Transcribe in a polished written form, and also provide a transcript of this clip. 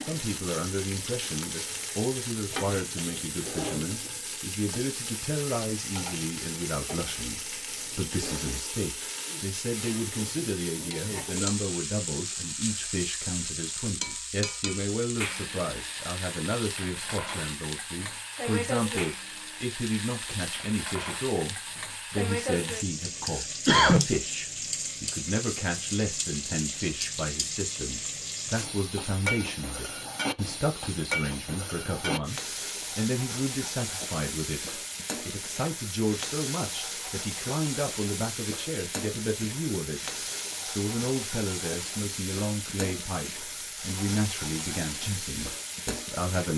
Some people are under the impression that all that is required to make a good fisherman is the ability to tell lies easily and without blushing. But this is a mistake. They said they would consider the idea if the number were doubled and each fish counted as 20. Yes, you may well look surprised. I'll have another 3 of Scotland dolls, please. For example, if he did not catch any fish at all, then he said he had caught a fish. He could never catch less than 10 fish by his system. That was the foundation of it. He stuck to this arrangement for a couple of months, and then he grew dissatisfied with it. It excited George so much that he climbed up on the back of a chair to get a better view of it. There was an old fellow there smoking a long clay pipe, and we naturally began chatting. I'll have